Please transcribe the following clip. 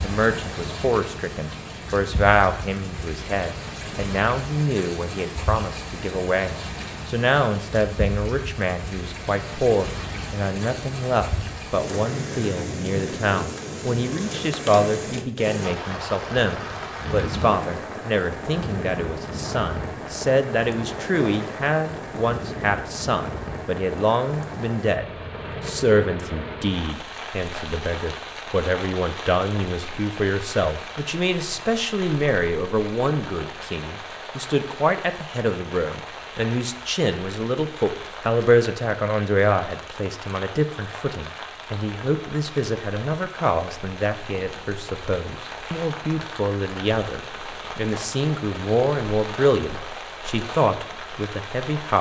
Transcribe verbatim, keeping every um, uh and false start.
The merchant was horror-stricken, for his vow came into his head, and now he knew what he had promised to give away. So now, instead of being a rich man, he was quite poor, and had nothing left but one field near the town. When he reached his father he began making himself known, but his father, never thinking that it was his son, said that it was true he had once had a son, but he had long been dead. "Servant indeed," answered the beggar. "Whatever you want done you must do for yourself." But she made especially merry over one good king, who stood quite at the head of the room, and whose chin was a little pulled. Alibert's attack on Andrea had placed him on a different footing, and he hoped this visit had another cause than that he had at first supposed. More beautiful than the other, and the scene grew more and more brilliant, she thought with a heavy heart.